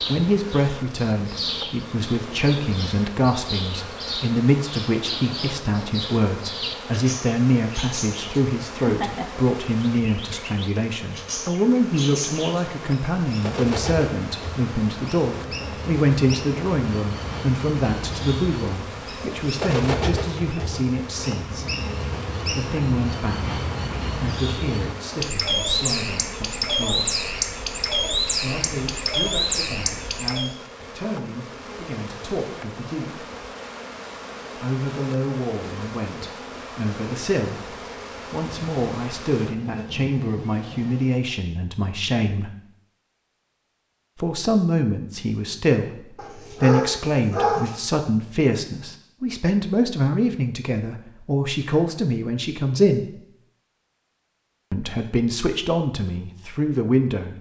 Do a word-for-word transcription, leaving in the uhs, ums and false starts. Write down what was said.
When his breath returned, it was with chokings and gaspings, in the midst of which he hissed out his words, as if their near passage through his throat brought him near to strangulation. A woman who looked more like a companion than a servant opened the door. We went into the drawing room, and from that to the boudoir, which was then just as you have seen it since. The thing went back. I could hear it slipping and sliding across the floor. Marguerite threw back the bag and, turning, began to talk with the Duke. Over the low wall I went, over the sill. Once more I stood in that chamber of my humiliation and my shame. For some moments he was still, then exclaimed with sudden fierceness, "We spend most of our evening together, or she calls to me when she comes in." Had been switched on to me through the window.